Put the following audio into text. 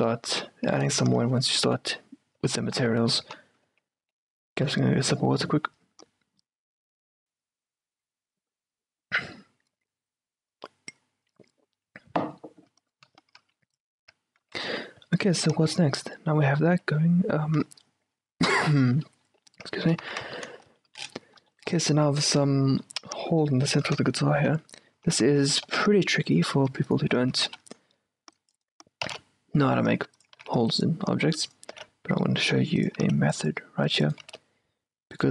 start adding some more, and once you start with the materials. Guess I'm gonna get some water quick. Okay, so what's next? Now we have that going. Excuse me. Okay, so now there's some hole in the center of the guitar here. This is pretty tricky for people who don't know how to make holes in objects, but I want to show you a method right here.